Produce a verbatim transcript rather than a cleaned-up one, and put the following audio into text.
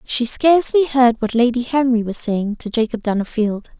She scarcely heard what Lady Henry was saying to Jacob Dunifield.